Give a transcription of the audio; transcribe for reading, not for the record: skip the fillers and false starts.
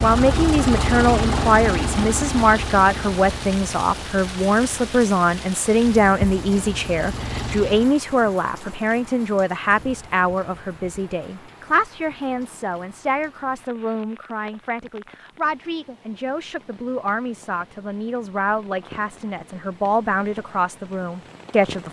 While making these maternal inquiries, Mrs. March got her wet things off, her warm slippers on, and sitting down in the easy chair, drew Amy to her lap, preparing to enjoy the happiest hour of her busy day. Clasped your hands so and staggered across the room, crying frantically, "Rodrigo!" And Jo shook the blue army sock till the needles rattled like castanets and her ball bounded across the room. Sketch of the